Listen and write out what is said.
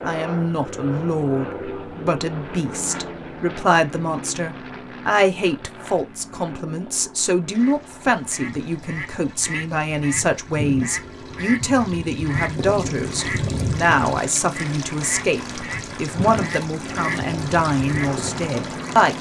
"I am not a lord, but a beast," replied the monster. "I hate false compliments, so do not fancy that you can coax me by any such ways. You tell me that you have daughters. Now I suffer you to escape, if one of them will come and die in your stead. I